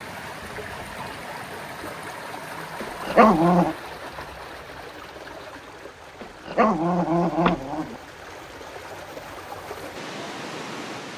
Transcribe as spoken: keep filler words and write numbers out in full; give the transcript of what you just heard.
(no speech)